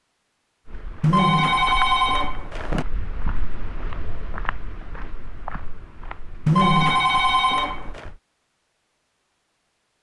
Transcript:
(no speech)